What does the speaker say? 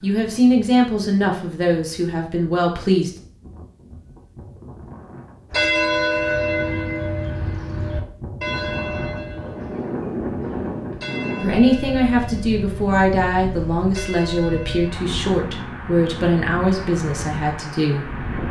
You have seen examples enough of those who have been well pleased. For anything I have to do before I die, the longest leisure would appear too short, were it but an hour's business I had to do.